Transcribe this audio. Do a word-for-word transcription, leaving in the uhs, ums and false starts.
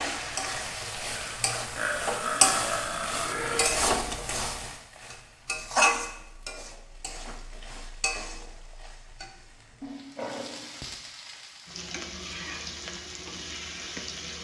(no speech)